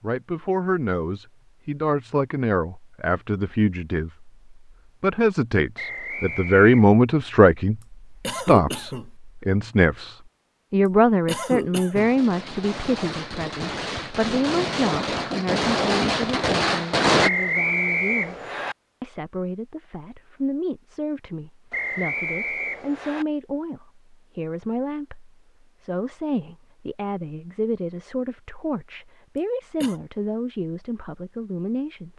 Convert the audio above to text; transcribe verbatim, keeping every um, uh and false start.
Right before her nose, he darts like an arrow after the fugitive, but hesitates at the very moment of striking, stops, and sniffs. Your brother is certainly very much to be pitied at present, but we must not, in our concern for the suffering, undervalue you. I separated the fat from the meat served to me, melted it, and so made oil. Here is my lamp. So saying, the abbé exhibited a sort of torch very similar to those used in public illuminations.